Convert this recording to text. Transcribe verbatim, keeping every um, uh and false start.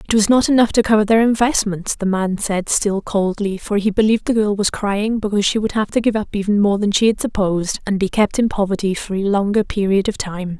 It was not enough to cover their investment, the man said still coldly, for he believed the girl was crying because she would have to give up even more than she had supposed and be kept in poverty for a longer period of time.